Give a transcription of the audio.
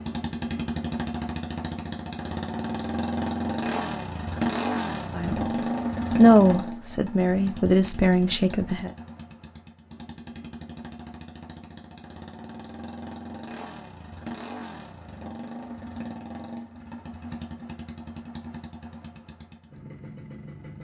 Silence. "No," said Mary, with a despairing shake of the head.